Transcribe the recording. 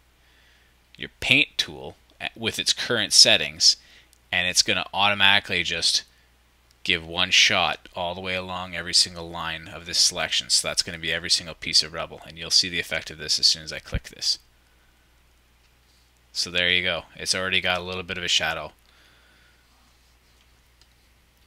your paint tool with its current settings, and it's going to automatically just give one shot all the way along every single line of this selection. So that's going to be every single piece of rubble, and you'll see the effect of this as soon as I click this. So there you go. It's already got a little bit of a shadow.